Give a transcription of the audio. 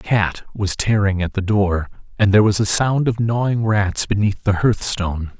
cat was tearing at the door, and there was a sound of gnawing rats beneath the hearthstone.